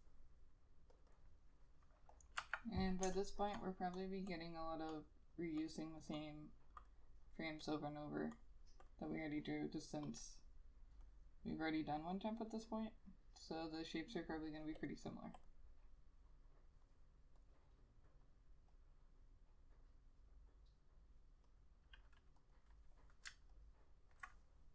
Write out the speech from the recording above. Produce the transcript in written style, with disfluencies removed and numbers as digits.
And by this point, we'll probably be getting a lot of reusing the same frames over and over that we already drew, just since we've already done one jump at this point. So the shapes are probably going to be pretty similar.